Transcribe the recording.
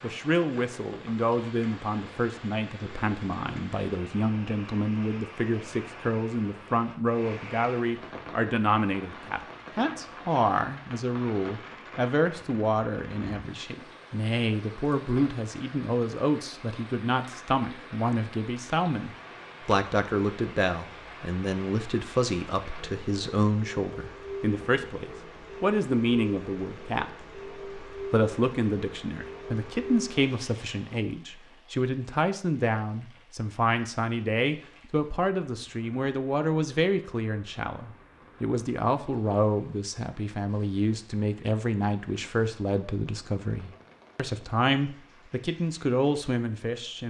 The shrill whistle indulged in upon the first night of the pantomime by those young gentlemen with the figure 6 curls in the front row of the gallery are denominated cattle. Cats are, as a rule, averse to water in every shape. Nay, the poor brute has eaten all his oats that he could not stomach one of Gibbey's salmon. Black Doctor looked at Belle, and then lifted Fuzzy up to his own shoulder. In the first place, what is the meaning of the word cat? Let us look in the dictionary. When the kittens came of sufficient age, she would entice them down, some fine sunny day, to a part of the stream where the water was very clear and shallow. It was the awful row this happy family used to make every night which first led to the discovery. In the course of time, the kittens could all swim and fish, and